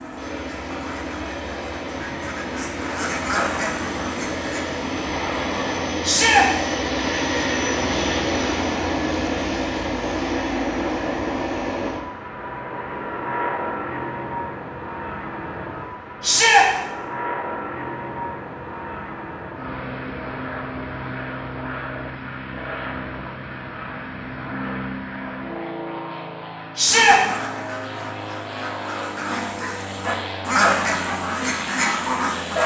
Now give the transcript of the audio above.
Shift! Shift! Shift!